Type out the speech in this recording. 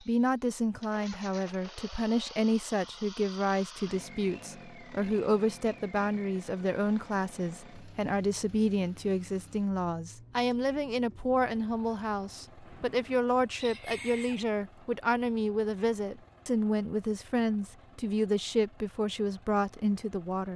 Be not disinclined, however, to punish any such who give rise to disputes, or who overstep the boundaries of their own classes and are disobedient to existing laws. I am living in a poor and humble house, but if your lordship at your leisure would honor me with a visit. And went with his friends to view the ship before she was brought into the water.